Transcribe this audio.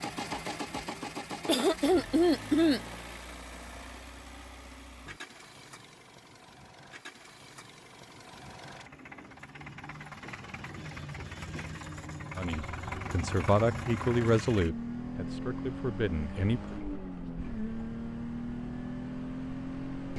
I mean, since Servadac equally resolute, had strictly forbidden any